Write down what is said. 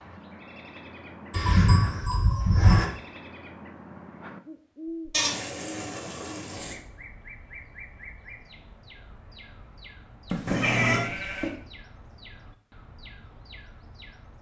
(no speech)